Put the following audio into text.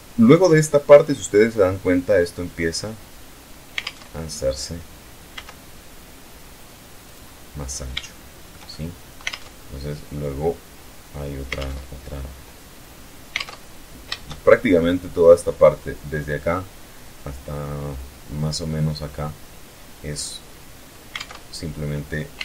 Luego de esta parte, si ustedes se dan cuenta, esto empieza a hacerse más ancho, ¿sí? Entonces luego hay otra prácticamente toda esta parte desde acá hasta más o menos acá es simplemente